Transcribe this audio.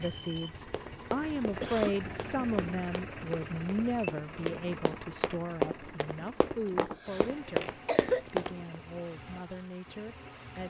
the seeds. I am afraid some of them would never be able to store up enough food for winter, began Old Mother Nature as